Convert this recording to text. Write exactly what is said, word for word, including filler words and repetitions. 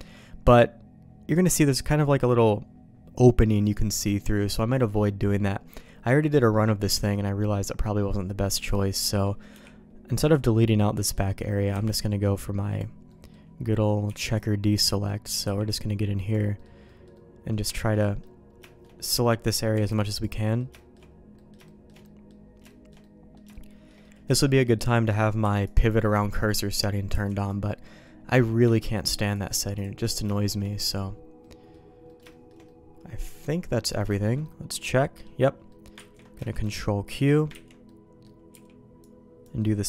but you're going to see there's kind of like a little opening you can see through, so I might avoid doing that. I already did a run of this thing and I realized that probably wasn't the best choice, so instead of deleting out this back area, I'm just going to go for my good old checker deselect. So we're just going to get in here and just try to select this area as much as we can. This would be a good time to have my pivot around cursor setting turned on, but I really can't stand that setting. It just annoys me, so I think that's everything. Let's check. Yep. Gonna control Q and do the